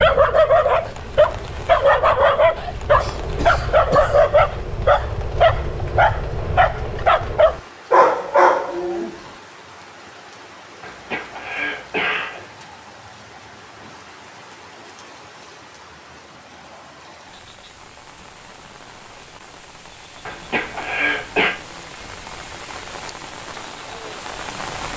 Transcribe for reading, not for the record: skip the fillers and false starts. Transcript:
(no speech)